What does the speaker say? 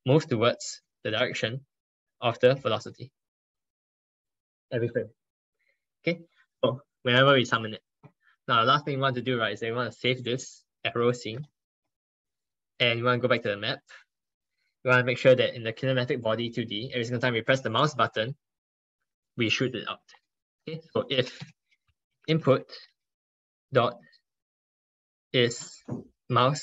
moves towards the direction of the velocity every frame. Okay, so whenever we summon it. Now, the last thing we want to do, right, is that we want to save this arrow scene. And we want to go back to the map. We want to make sure that in the kinematic body 2D, every single time we press the mouse button, we shoot it out. Okay, so if input dot is mouse